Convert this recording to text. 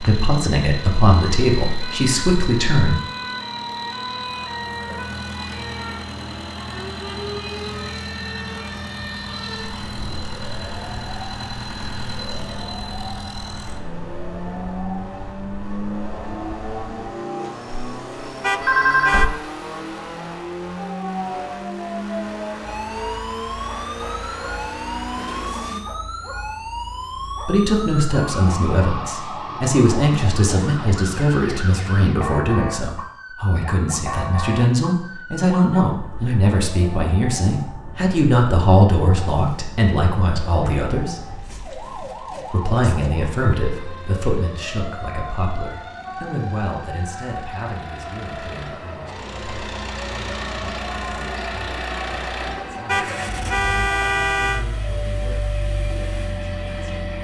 Depositing it upon the table, she swiftly turned. But he took no steps on this new evidence, as he was anxious to submit his discoveries to Miss Vrain before doing so. Oh, I couldn't say that, Mr. Denzil, as I don't know, and I never speak by hearsay. Had you not the hall doors locked, and likewise all the others? Replying in the affirmative, the footman shook like a poplar, knowing well that instead of having his room cleared,